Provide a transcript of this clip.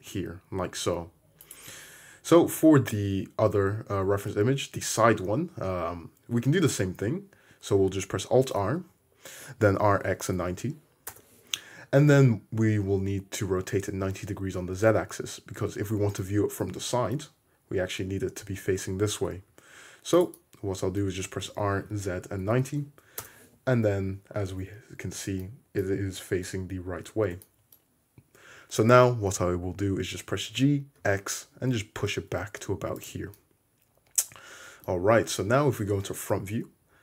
here, like so. So for the other reference image, the side one, we can do the same thing. So we'll just press Alt-R, then RX and 90. And then we will need to rotate it 90 degrees on the Z-axis, because if we want to view it from the side, we actually need it to be facing this way. So what I'll do is just press R, Z, and 90. And then, as we can see, it is facing the right way. So now what I will do is just press G, X, and just push it back to about here. All right, so now if we go into front view,